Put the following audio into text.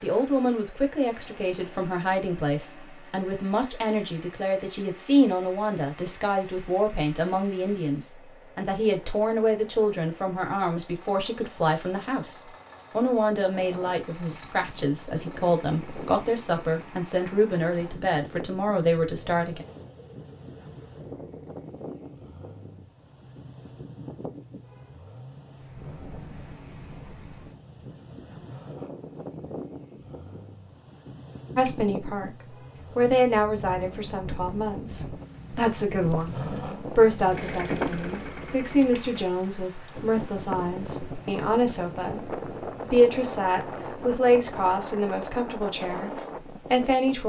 The old woman was quickly extricated from her hiding place, and with much energy declared that she had seen Onawandah disguised with war paint among the Indians, and that he had torn away the children from her arms before she could fly from the house. Onawandah made light of his scratches, as he called them, got their supper, and sent Reuben early to bed, for tomorrow they were to start again. Crespigny Park, where they had now resided for some 12 months. "That's a good one," burst out the secretary, fixing Mr. Jones with mirthless eyes. On a sofa, Beatrice sat, with legs crossed in the most comfortable chair, and Fanny